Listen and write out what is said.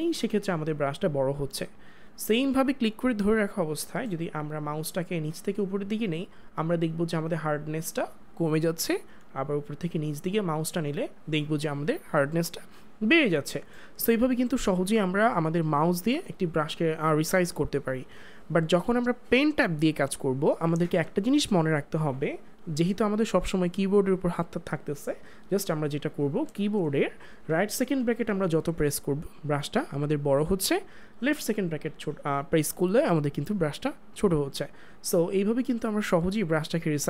সেক্ষেত্রে আমাদের ব্রাশটা বড় হচ্ছে। সেমভাবে ক্লিক করে ধরে রাখা অবস্থায় যদি আমরা মাউসটাকে নিচ থেকে উপরের দিকে নেই, আমরা দেখব যে আমাদের হার্ডনেসটা কমে যাচ্ছে। আবার উপর থেকে নিচ দিকে মাউসটা নিলে দেখব যে আমাদের হার্ডনেসটা বেড়ে যাচ্ছে। সো এইভাবে কিন্তু সহজেই আমরা আমাদের মাউস দিয়ে একটি ব্রাশকে রিসাইজ করতে পারি। বাট যখন আমরা পেন ট্যাব দিয়ে কাজ করব, আমাদেরকে একটা জিনিস মনে রাখতে হবে, যেহেতু আমাদের সবসময় কিবোর্ডের উপর হাতটা থাকতেছে, জাস্ট আমরা যেটা করব, কিবোর্ডের রাইট সেকেন্ড ব্র্যাকেট আমরা যত প্রেস করব ব্রাশটা আমাদের বড় হচ্ছে, লেফট সেকেন্ড ব্র্যাকেট প্রেস করলে আমাদের কিন্তু ব্রাশটা ছোট হচ্ছে। সো এইভাবে কিন্তু আমরা সহজেই ব্রাশটাকে